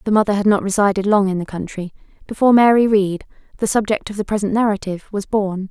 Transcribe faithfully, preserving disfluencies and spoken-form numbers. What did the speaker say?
The mother had not resided long in the country before Mary Read, the subject of the present narrative, was born.